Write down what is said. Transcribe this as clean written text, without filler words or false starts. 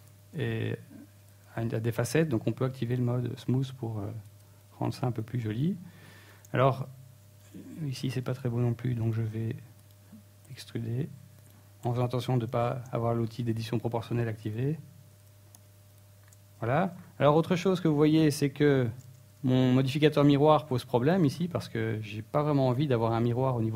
et a des facettes, donc on peut activer le mode smooth pour rendre ça un peu plus joli. Alors ici c'est pas très beau non plus, donc je vais extruder en faisant attention de ne pas avoir l'outil d'édition proportionnelle activé. Voilà. Alors autre chose que vous voyez, c'est que mon modificateur miroir pose problème ici, parce que j'ai pas vraiment envie d'avoir un miroir au niveau